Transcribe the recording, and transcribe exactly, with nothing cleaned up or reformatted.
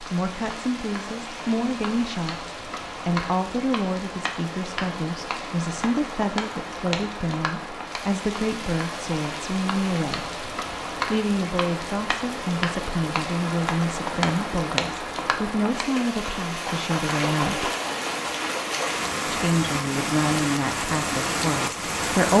more cuts and bruises, more vain shots, and all that a lord of his eager struggles was a single feather that floated down as the great bird soared serenely away, leaving the boy exhausted and disappointed in a wilderness of granite boulders, with no sign of a path to show the way out. Danger he would run in that pathless forest, where